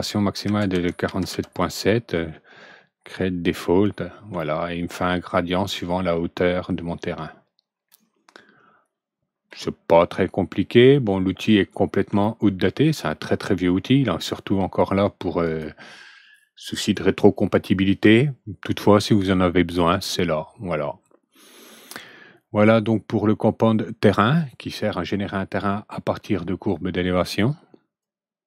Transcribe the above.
maximale de 47.7, create default, voilà, et il me fait un gradient suivant la hauteur de mon terrain. C'est pas très compliqué. Bon, l'outil est complètement outdaté, c'est un très vieux outil, là, surtout encore là pour souci de rétrocompatibilité. Toutefois, si vous en avez besoin, c'est là, voilà. Voilà donc pour le compound terrain qui sert à générer un terrain à partir de courbes d'élévation.